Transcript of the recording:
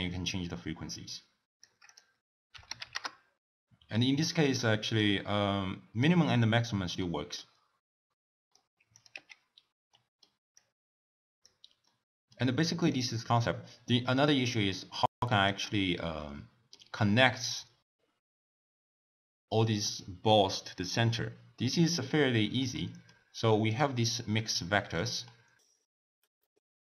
you can change the frequencies. And in this case, actually, minimum and the maximum still works. And basically, this is concept. Another issue is how can I actually connect all these balls to the center. This is fairly easy. So we have these mixed vectors.